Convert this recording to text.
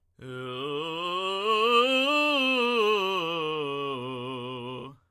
(no speech)